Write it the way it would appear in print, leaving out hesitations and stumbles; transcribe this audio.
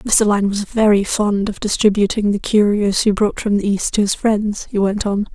Mr. Lang was very fond of distributing the curios he brought from the East to his friends, he went on.